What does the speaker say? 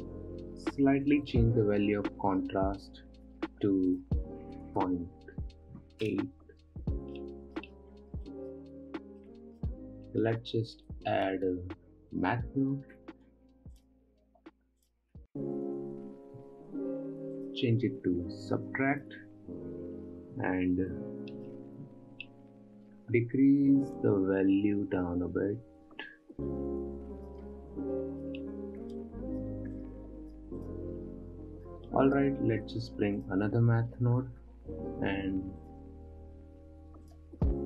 slightly change the value of contrast to 0.8. Let's just add a math node, change it to subtract, and decrease the value down a bit. Alright, let's just bring another math node and